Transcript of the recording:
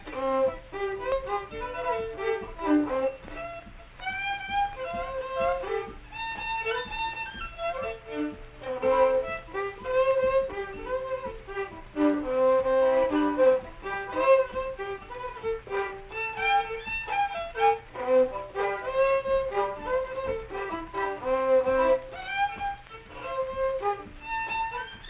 (no speech)